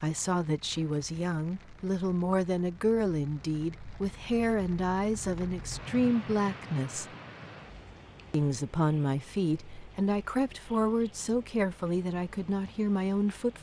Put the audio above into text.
I saw that she was young, little more than a girl indeed, with hair and eyes of an extreme blackness. Things upon my feet, and I crept forward so carefully that I could not hear my own footfalls.